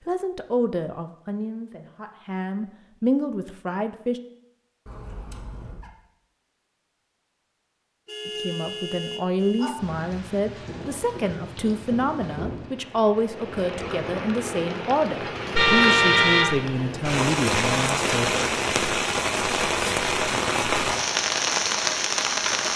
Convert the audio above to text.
pleasant odor of onions and hot ham mingled with fried fish. It came up with an oily smile and said, "The second of two phenomena which always occur together in the same order." Foolishly translating an Italian idiom.